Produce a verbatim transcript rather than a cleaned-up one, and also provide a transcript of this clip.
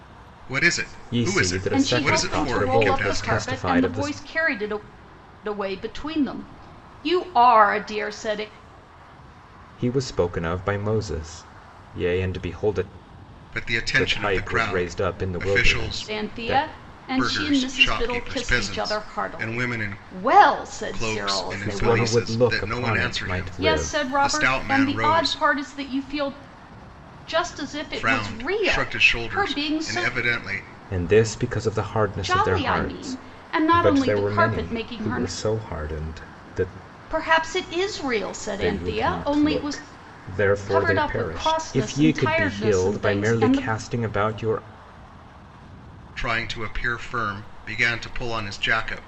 What is it? You Who see is it? that a second constable has testified of the voice carried it away between them. You are a dear, said it. He was spoken of by Moses. Yea, and to behold it, but the attention of the crowd was raised up in the wilderness. Anthea and she and Missus Biddle kissed each other heartily. And women in well, said Cyril, as they went. Would look that no one answered him. Yes, said Robert, and the odd part is that you feel just as if it frowned, was real. Shrugged his shoulders, her being so and evidently, and this because of the hardness jolly, of their hearts. I mean, and not but only there the were carpet many making who her were so hardened that perhaps it is real, said Anthea. Only look. It was therefore they perished. If ye could be healed by merely casting about your trying to appear firm, began to pull on his jacket